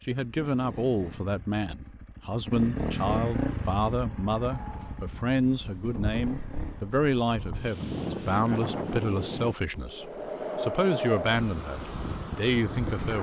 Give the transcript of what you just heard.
She had given up all for that man. Husband, child, father, mother, her friends, her good name, the very light of heaven, its boundless, pitiless selfishness. Suppose you abandon her. Dare you think of her